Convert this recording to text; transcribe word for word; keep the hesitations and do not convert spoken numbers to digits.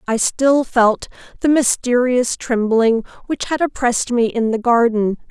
I still felt the mysterious trembling which had oppressed me in the garden,